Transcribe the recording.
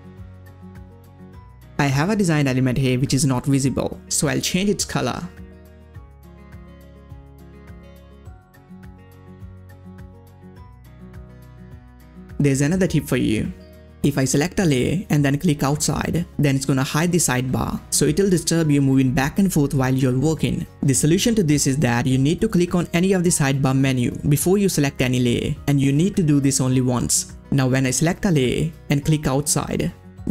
I have a design element here which is not visible, so I'll change its color. There's another tip for you. If I select a layer and then click outside, then it's gonna hide the sidebar, so it'll disturb you moving back and forth while you're working. The solution to this is that you need to click on any of the sidebar menu before you select any layer, and you need to do this only once. Now when I select a layer and click outside,